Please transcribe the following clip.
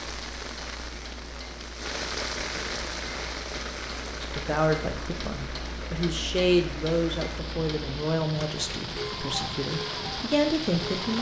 The devoured by Kublai, but whose shade rose up before them in royal majesty, the persecutor began to think that he